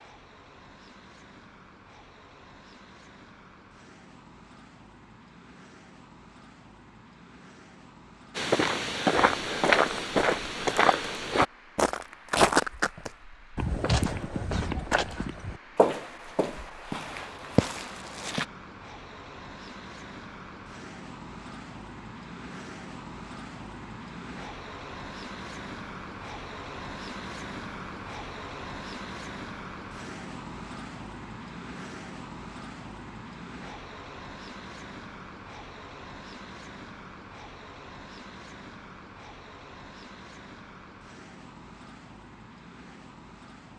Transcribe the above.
(no speech)